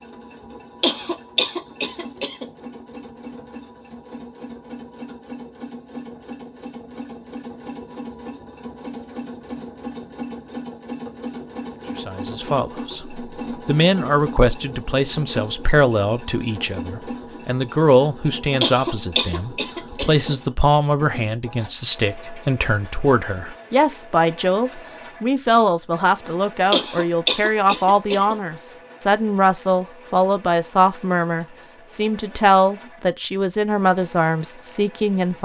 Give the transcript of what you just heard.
Exercise as follows. The men are requested to place themselves parallel to each other, and the girl, who stands opposite them, places the palm of her hand against the stick and turn toward her. Yes, by Jove. We fellows will have to look out, or you'll carry off all the honors. Sudden rustle, followed by a soft murmur, seemed to tell that she was in her mother's arms, seeking and